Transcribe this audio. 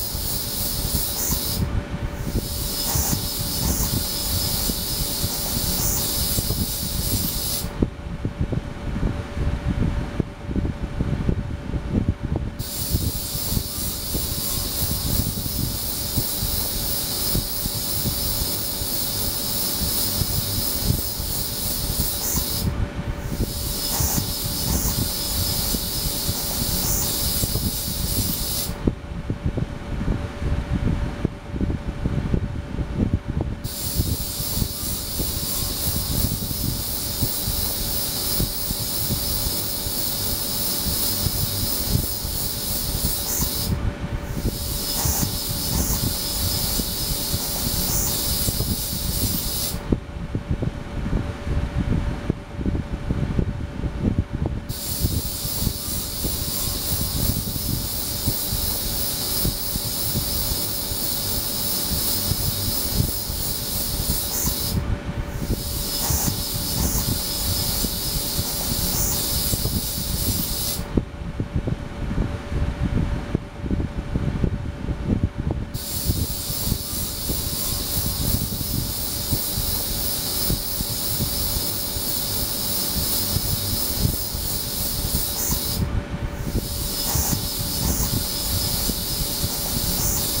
(no speech)